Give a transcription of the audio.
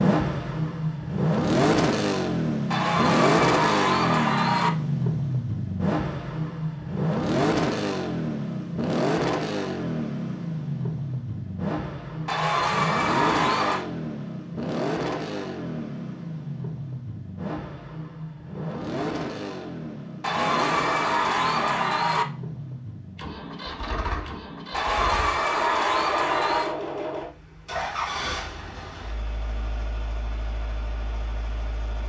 (no speech)